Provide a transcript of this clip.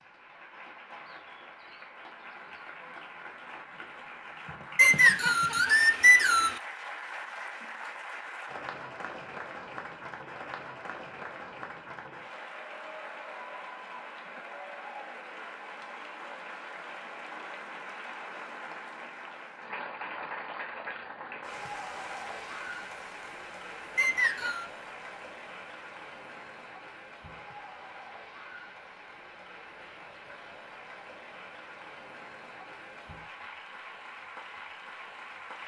(no speech)